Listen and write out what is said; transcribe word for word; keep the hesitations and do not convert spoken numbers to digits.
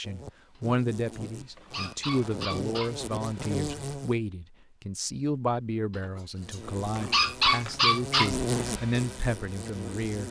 One of the deputies and two of the Valorous volunteers waited, concealed by beer barrels, until Kalai passed their retreat and then peppered him from the rear